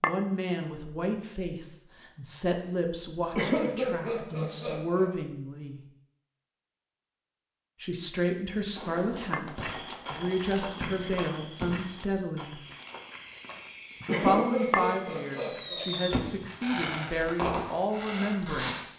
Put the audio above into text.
One man with white face and set lips watched her track unswervingly. She straightened her scarlet hat and readjusted her veil unsteadily. The following 5 years she had succeeded in burying all remembrance